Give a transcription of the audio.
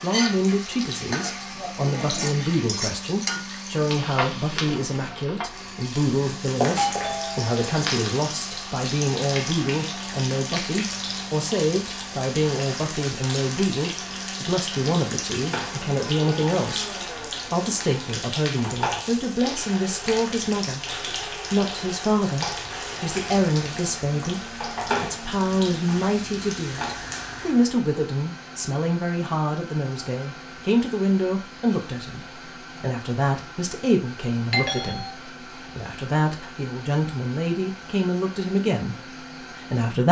long-winded treatises on the Buffy and Boodle question, showing how Buffy is immaculate and Boodle villainous, and how the country is lost by being all Boodle and no Buffy, or saved by being all Buffy and no Boodle. It must be one of the two, and cannot be anything else. I'll just staple of her reading. So to bless and restore his mother, not his father, was the errand of this baby. Its power was mighty to do it. Then Mr. Witherden, smelling very hard at the nosegay, came to the window and looked at him. And after that Mr. Abel came and looked at him. And after that the old gentleman lady came and looked at him again. And after that